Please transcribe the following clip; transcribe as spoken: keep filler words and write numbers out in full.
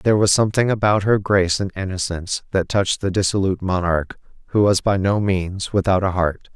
There was something about her grace and innocence that touched the dissolute monarch, who was by no means without a heart.